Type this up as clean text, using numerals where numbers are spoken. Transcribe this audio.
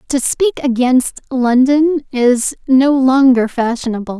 To speak against London is no longer fashionable.